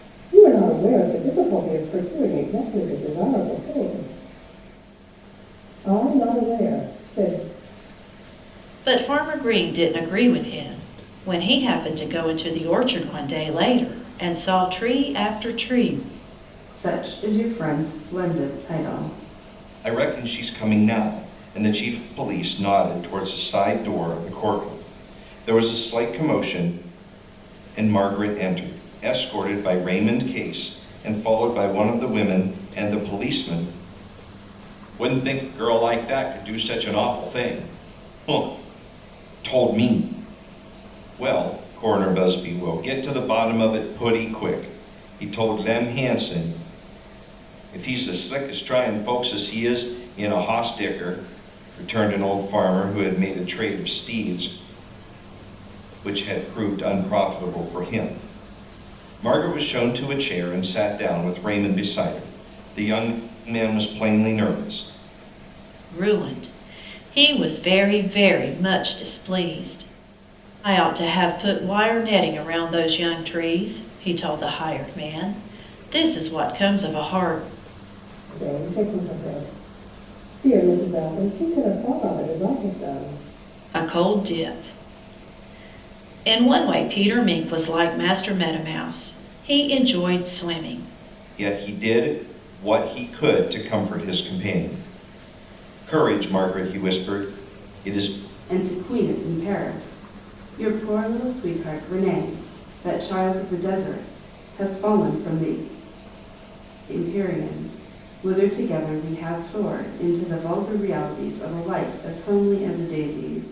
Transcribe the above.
You are not aware of the difficulty of pursuing exactly the desirable thing. I'm not aware, said. But Farmer Green didn't agree with him when he happened to go into the orchard one day later and saw tree after tree. Such is your friend's splendid title. I reckon she's coming now, and the chief of police nodded towards the side door of the courtroom. There was a slight commotion, and Margaret entered, escorted by Raymond Case and followed by one of the women and the policeman. Wouldn't think a girl like that could do such an awful thing. Huh. Told me. Well, Coroner Busby, we'll get to the bottom of it putty quick. He told Lem Hansen, if he's as slick as trying folks as he is in a hoss dicker, returned an old farmer who had made a trade of steeds, which had proved unprofitable for him. Margaret was shown to a chair and sat down with Raymond beside her. The young man was plainly nervous. Ruined. He was very, very much displeased. I ought to have put wire netting around those young trees, he told the hired man. This is what comes of a hard... Jane shaking her head. Dear Mrs. Alvin, she could have thought of it as I have done. A cold dip. In one way, Peter Mink was like Master Meadow Mouse. He enjoyed swimming. Yet he did what he could to comfort his companion. Courage, Margaret, he whispered. It is... And to queen it in Paris. Your poor little sweetheart, Renee, that child of the desert, has fallen from the Empyreans, whither together we have soared into the vulgar realities of a life as homely as a daisy.